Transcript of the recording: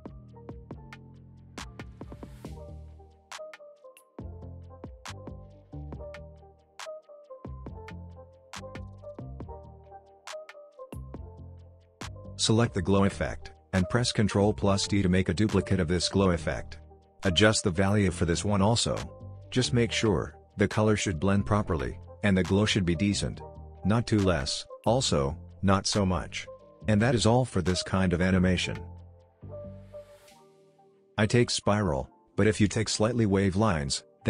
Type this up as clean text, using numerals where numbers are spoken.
Select the glow effect, and press Ctrl+D to make a duplicate of this glow effect. Adjust the value for this one also. Just make sure, the color should blend properly, and the glow should be decent. Not too less, also, not so much. And that is all for this kind of animation. I take spiral, but if you take slightly wave lines,